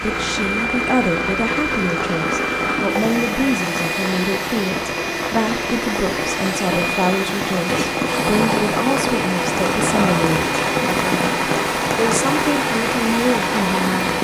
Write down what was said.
but she, the other, with a happier choice, went among the breezes of her native fields, back with the brooks and saw the flowers rejoice, brimmed with all sweetness that the summer brings. There was something a little new in her mind.